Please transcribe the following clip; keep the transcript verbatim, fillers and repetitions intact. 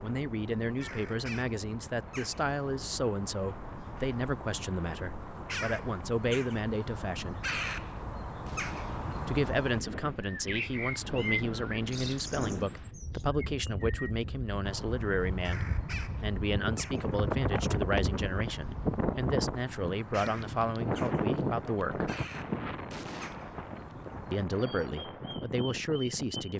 when they read in their newspapers and magazines that the style is so-and-so, they never question the matter, but at once obey the mandate of fashion. To give evidence of competency, he once told me he was arranging a new spelling book, the publication of which would make him known as a literary man, and be an unspeakable advantage to the rising generation, and this naturally brought on the following colloquy about the work. And deliberately, but they will surely cease to give